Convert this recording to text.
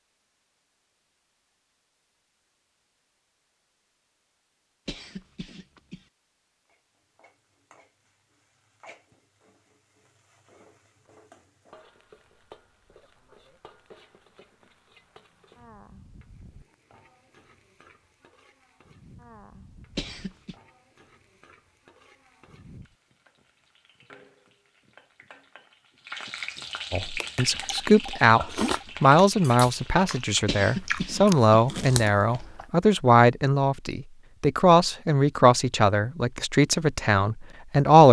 And scooped out. Miles and miles of passages are there, some low and narrow, others wide and lofty. They cross and recross each other like the streets of a town, and all